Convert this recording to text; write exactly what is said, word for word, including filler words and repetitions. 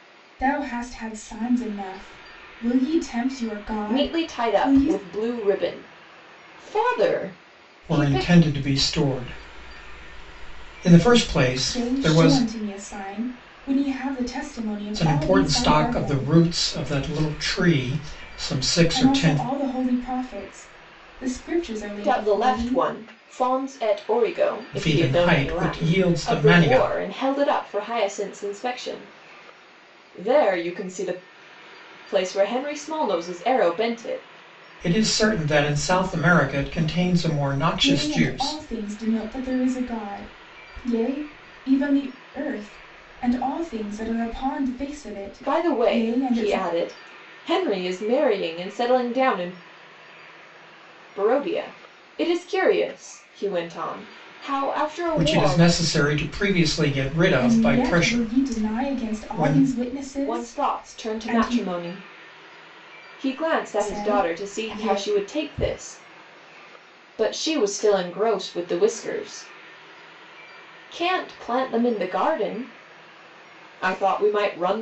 Thou hast had signs enough. Will ye tempt your God? Neatly tied up you... with blue ribbon. Father! Were intended to be stored. In the first place, there was me a sign. When ye have the testimony of it's an important stock of the roots of that little tree, some six and or ten. All the holy prophets. The scriptures are laid out the left one. Fons et origo, if feet in height, which yields the maniga. And held it up for Hyacinth's inspection. There you can see the place where Henry Smallnose's arrow bent it. It is certain that in South America it contains a more noxious Yea, juice. All things denote that there is a God. Yea, even the earth, and all things that are upon the face of it. By the way, Yea, he added, Henry is marrying and settling down in Barodia. It is curious, he went on, how after a which war, it is necessary to previously get rid of and by yet pressure. Will ye deny against all when these witnesses? One's thoughts turned to matrimony. He, he glanced at said, his daughter to see how she would take this, but she was still engrossed with the whiskers. Can't plant them in the garden. I thought we might run